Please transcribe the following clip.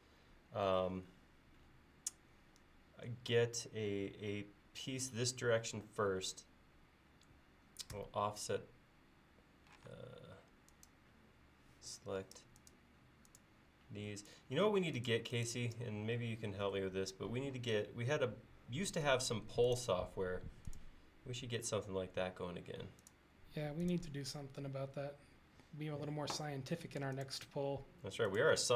get a piece this direction first. We'll offset, select these. You know what we need to get, Casey, and maybe you can help me with this, but we need to get, used to have some poll software. We should get something like that going again. Yeah, we need to do something about that. Be a little more scientific in our next poll. That's right. We are a